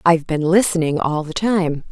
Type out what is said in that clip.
I've been listening all the time.